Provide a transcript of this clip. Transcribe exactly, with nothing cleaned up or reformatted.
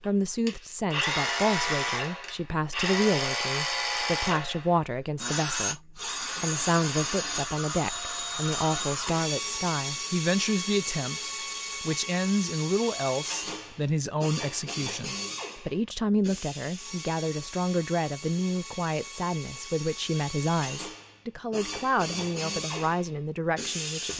From the soothed sense of that false waking she passed to the real waking, the plash of water against the vessel, and the sound of a footstep on the deck, and the awful starlit sky. He ventures the attempt, which ends in little else than his own execution. But each time he looked at her, he gathered a stronger dread of the new, quiet sadness with which she met his eyes. A colored cloud hanging over the horizon in the direction in which